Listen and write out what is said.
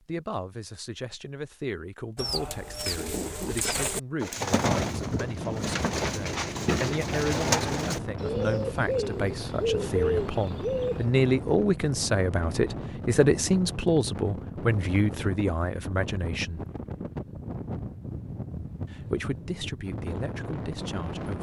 The above is a suggestion of a theory called the vortex theory that is taking root in the minds of many philosophers today, and yet there is almost nothing of known facts to base such a theory upon. But nearly all we can say about it is that it seems plausible when viewed through the eye of imagination, which would distribute the electrical discharge over